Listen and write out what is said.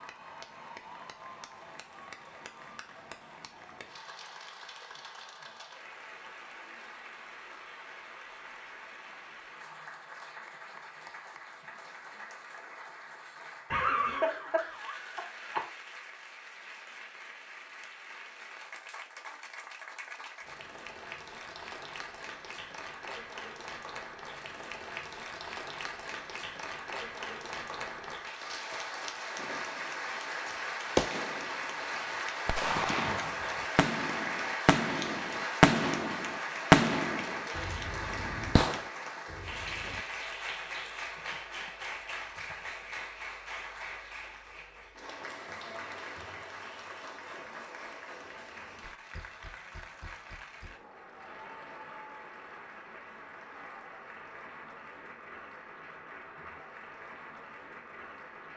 (no speech)